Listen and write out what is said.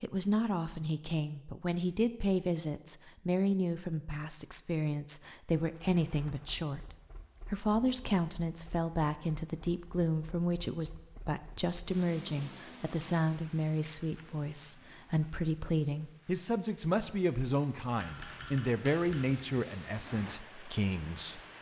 It was not often he came, but when he did pay visits, Mary knew from past experience they were anything but short. Her father's countenance fell back into the deep gloom from which it was but just emerging at the sound of Mary's sweet voice and pretty pleading. His subjects must be of his own kind, in their very nature and essence, kings.